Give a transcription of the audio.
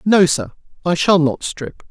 No, sir, I shall not strip.